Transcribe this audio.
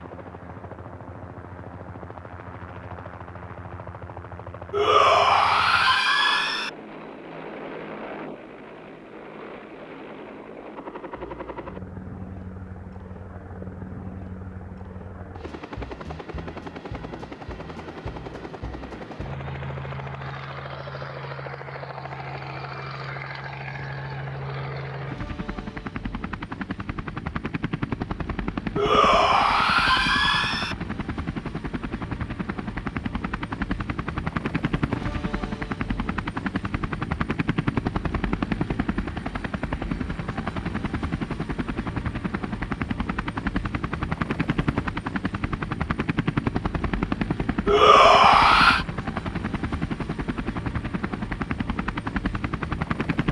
(no speech)